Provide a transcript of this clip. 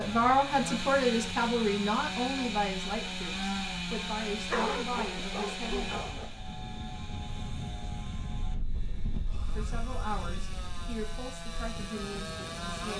Varro had supported his cavalry not only by his light troops, but by a strong body of his heavy cavalry. For several hours, he repulsed the Carthaginians with